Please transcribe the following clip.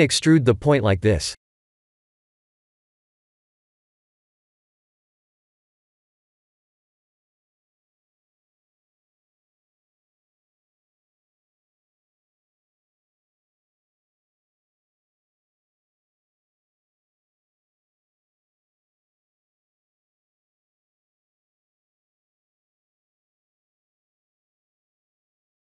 Extrude the point like this.